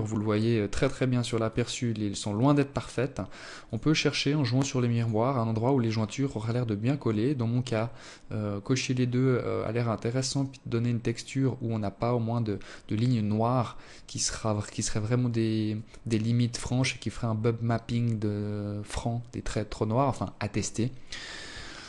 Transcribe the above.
Vous le voyez très très bien sur l'aperçu, ils sont loin d'être parfaites. On peut chercher en jouant sur les miroirs un endroit où les jointures auraient l'air de bien coller. Dans mon cas, cocher les deux a l'air intéressant, puis donner une texture où on n'a pas au moins de lignes noires qui seraient vraiment des limites franches et qui ferait un bump mapping franc des traits trop noirs, enfin à tester.